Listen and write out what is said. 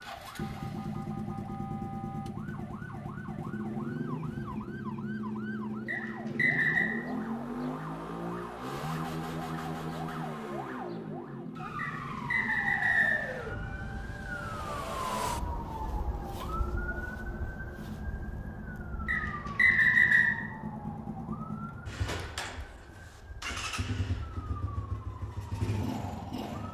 (no speech)